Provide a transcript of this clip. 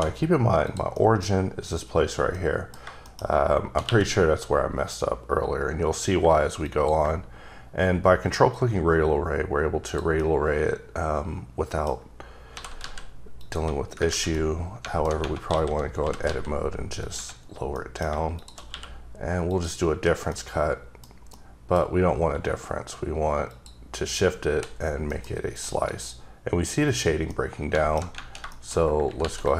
Keep in mind, my origin is this place right here. I'm pretty sure that's where I messed up earlier, and you'll see why as we go on. And by control clicking radial array, we're able to radial array it without dealing with the issue. However, we probably want to go in edit mode and just lower it down. And we'll just do a difference cut, but we don't want a difference. We want to shift it and make it a slice. And we see the shading breaking down. So let's go ahead